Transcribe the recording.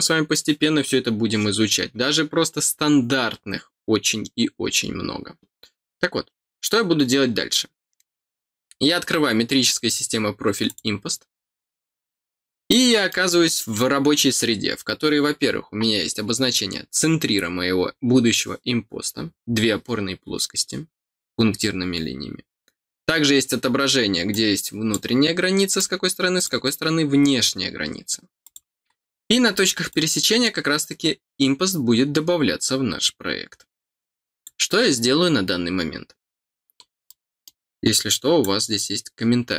с вами постепенно все это будем изучать. Даже просто стандартных очень и очень много. Так вот, что я буду делать дальше? Я открываю метрическая система профиль Impost. И я оказываюсь в рабочей среде, в которой, во-первых, у меня есть обозначение центрира моего будущего импоста, 2 опорные плоскости пунктирными линиями. Также есть отображение, где есть внутренняя граница, с какой стороны внешняя граница. И на точках пересечения как раз-таки импост будет добавляться в наш проект. Что я сделаю на данный момент? Если что, у вас здесь есть комментарий.